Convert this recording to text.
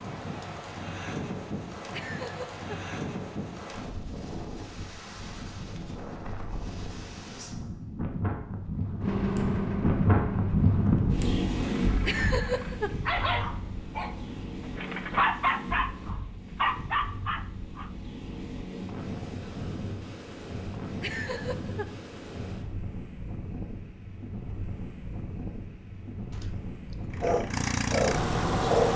(no speech)